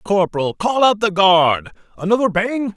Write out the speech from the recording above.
Corporal, call out the guard! Another bang?